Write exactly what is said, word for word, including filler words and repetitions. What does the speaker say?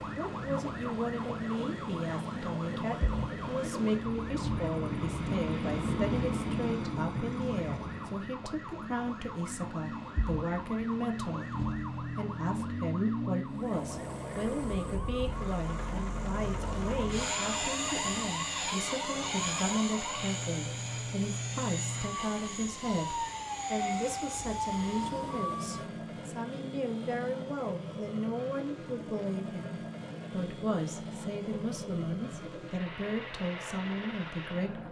What was it you wanted of me? He asked Tommy Cat, who was making a fishbowl of his tail by steadying it straight up in the air. So he took the crown to Issachar, the worker in metal, and asked him what it was. "We'll make a big one and fly it away up in the air." Issachar examined it carefully, and his eyes stuck out of his head. And this was such unusual news. Sammy knew very well that no one would believe him. For it was, say the Muslimans, that a bird told someone of the great